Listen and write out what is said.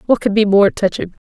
What could be more touching?